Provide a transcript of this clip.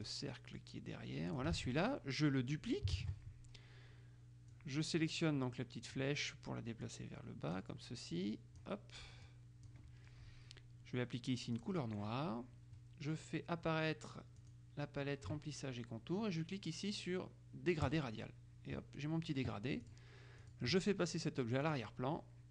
cercle qui est derrière. Voilà celui-là. Je le duplique. Je sélectionne donc la petite flèche pour la déplacer vers le bas, comme ceci. Hop. Je vais appliquer ici une couleur noire. Je fais apparaître la palette remplissage et contour et je clique ici sur dégradé radial. Et hop, j'ai mon petit dégradé. Je fais passer cet objet à l'arrière-plan.